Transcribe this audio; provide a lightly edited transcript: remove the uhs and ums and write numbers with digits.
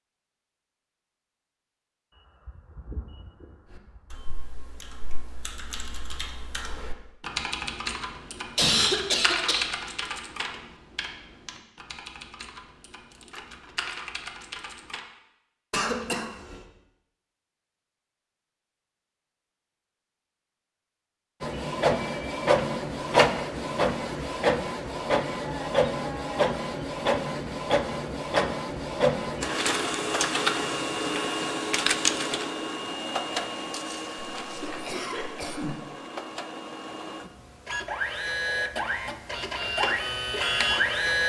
(no speech)